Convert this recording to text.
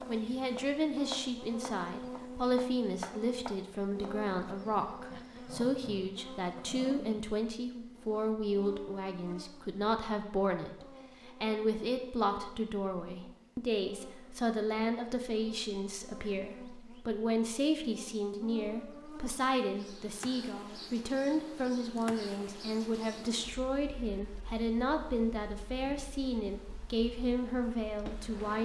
When he had driven his sheep inside, Polyphemus lifted from the ground a rock so huge that 22 four-wheeled wagons could not have borne it, and with it blocked the doorway. Days saw the land of the Phaeacians appear, but when safety seemed near, Poseidon, the sea god, returned from his wanderings and would have destroyed him had it not been that a fair sea nymph gave him her veil to wind